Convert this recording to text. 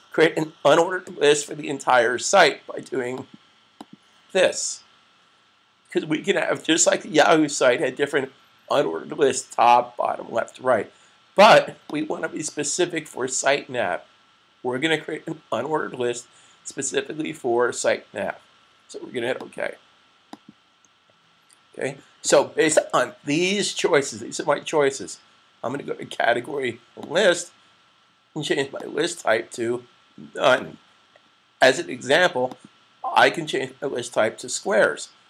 create an unordered list for the entire site by doing this. Because we can have, just like the Yahoo site had different unordered lists, top, bottom, left, right. But we want to be specific for site nav. We're going to create an unordered list specifically for site nav. So we're going to hit OK. Okay, so based on these choices, these are my choices. I'm going to go to category list and change my list type to none. As an example, I can change my list type to squares.